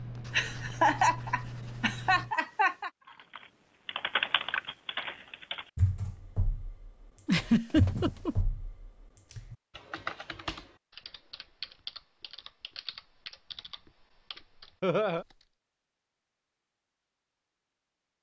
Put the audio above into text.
(no speech)